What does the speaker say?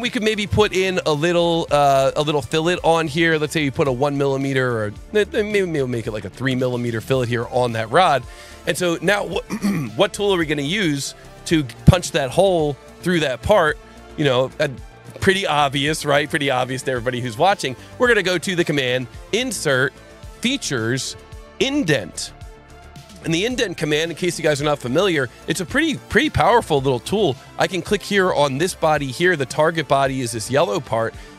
We could maybe put in a little fillet on here. Let's say you put a 1 millimeter, or maybe we'll make it like a 3 millimeter fillet here on that rod. And so now what tool are we going to use to punch that hole through that part? You know, pretty obvious, right? Pretty obvious to everybody who's watching. We're going to go to the command insert features indent. And the indent command, in case you guys are not familiar, it's a pretty powerful little tool. I can click here on this body here. The target body is this yellow part.